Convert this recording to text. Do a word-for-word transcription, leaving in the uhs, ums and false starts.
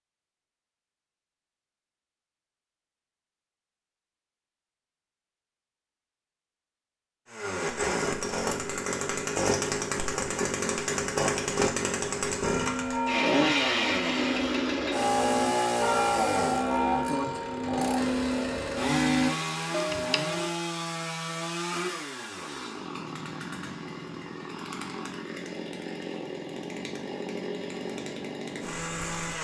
(no speech)